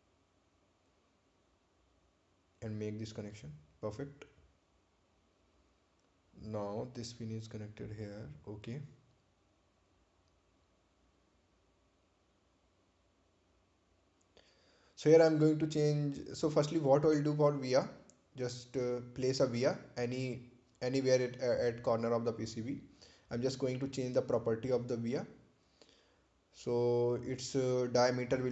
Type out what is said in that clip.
and make this connection. Perfect. Now this pin is connected here. Okay, so here I'm going to change. So firstly, what I will do for via, just place a via anywhere at corner of the PCB. I'm just going to change the property of the via. So its diameter will